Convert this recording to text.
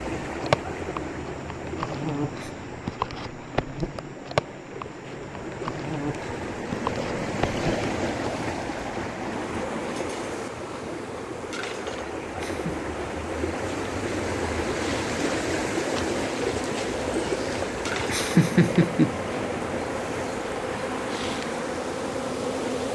(no speech)